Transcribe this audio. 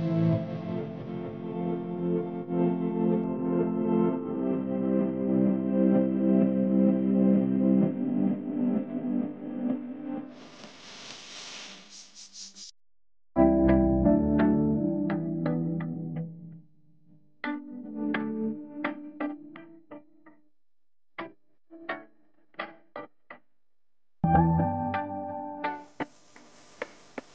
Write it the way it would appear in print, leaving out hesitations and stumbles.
(no speech)